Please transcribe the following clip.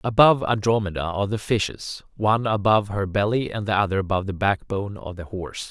Above Andromeda are the fishes, one above her belly and the other above the backbone of the horse.